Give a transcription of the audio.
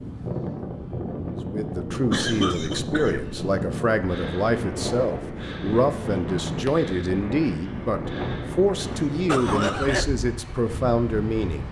With the true seal of experience, like a fragment of life itself, rough and disjointed indeed, but forced to yield in places its profounder meaning.